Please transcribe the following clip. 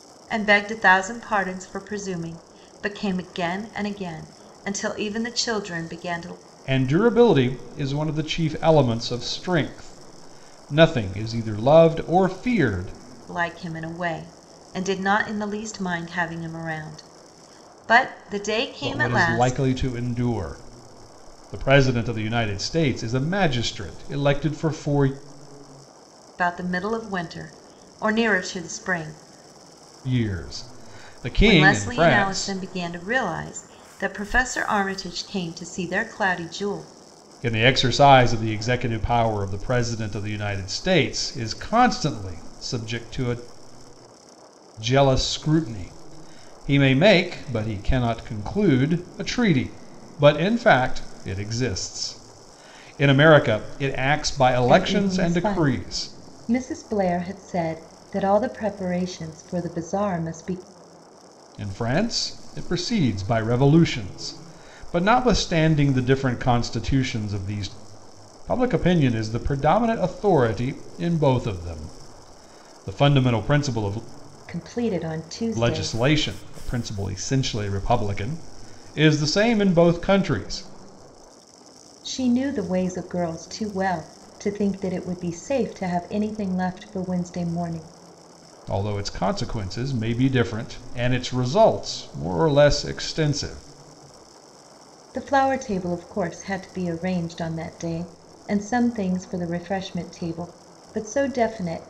and begged 1,000 pardons for presuming, but came again and again, until even the children began to... And durability is one of the chief elements of strength. Nothing is either loved or feared like him in a way, and did not in the least mind having him around. But the day came at last... Is likely to endure. The President of the United States is a magistrate elected for 4 about the middle of winter, or nearer to the spring. Years. The King, when Leslie and Allison began to realize that Professor Armitage came to see their cloudy jewel. In the exercise of the executive power of the President of the United States is constantly subject to a jealous scrutiny. He may make, but he cannot conclude, a treaty, but in fact it exists. In America, it acts by elections and decrees. Mrs. Blair had said that all the preparations for the bazaar must be... In France, it proceeds by revolutions. But notwithstanding the different constitutions of these, public opinion is the predominant authority in both of them. The fundamental principle of completed on Tuesday legislation, a principle essentially Republican, is the same in both countries. She knew the ways of girls too well to think that it would be safe to have anything left for Wednesday morning. Although its consequences may be different, and its results more or less extensive. The flower table, of course, had to be arranged on that day, and some things for the refreshment table, but so definite